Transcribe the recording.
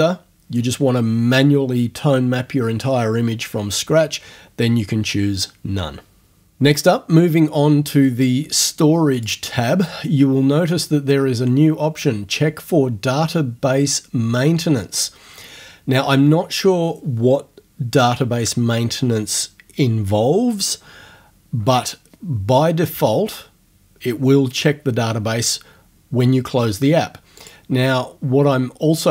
you just want to manually tone map your entire image from scratch, then you can choose none. Next up, moving on to the Storage tab, you will notice that there is a new option, check for database maintenance. Now, I'm not sure what database maintenance involves, but by default, it will check the database when you close the app. Now, what I'm also